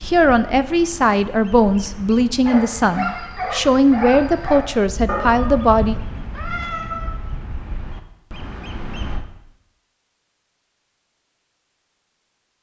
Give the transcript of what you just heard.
Here on every side are bones bleaching in the sun, showing where the poachers had piled the body.